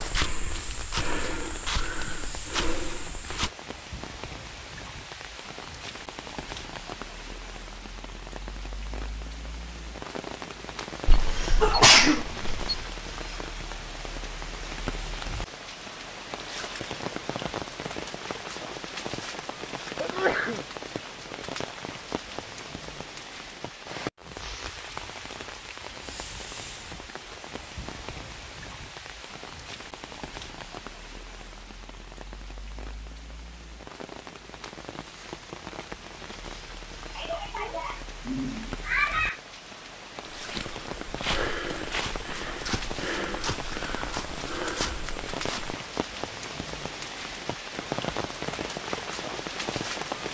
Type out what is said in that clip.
(no speech)